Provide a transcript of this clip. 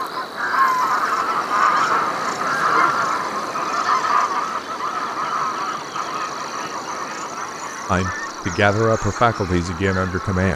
To gather up her faculties again under command.